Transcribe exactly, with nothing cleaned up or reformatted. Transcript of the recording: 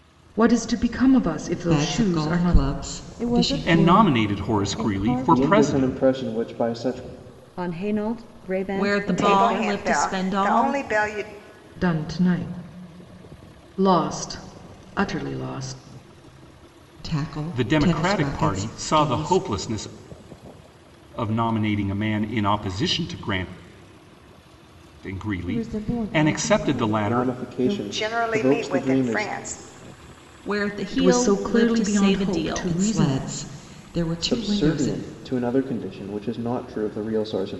What is to become of us if those Bags shoes are not... Clubs. It was and nominated Horace Greeley for president. An impression which by such... On Hainault, Ray-Ban... Where the ball lived to spend all... The only bell you... Done tonight. Lost. Utterly lost. Tackle. The Democratic Party saw the hopelessness of nominating a man in opposition to Grant and Greeley, and accepted the latter. Generally meet with in France. Where the heel was so clearly to save a deal in sleds. There were two lingers in. To another condition, which is not true of the real source of